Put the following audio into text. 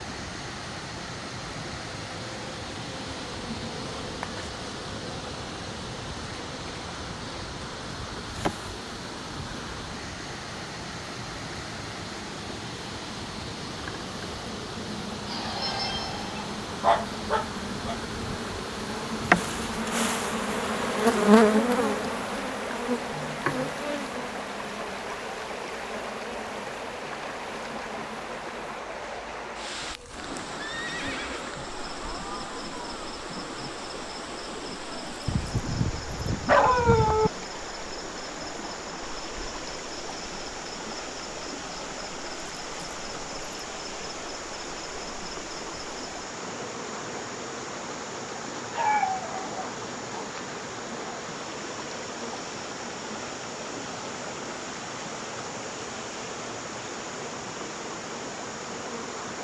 (no speech)